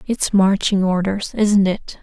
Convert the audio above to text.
It's marching orders, isn't it?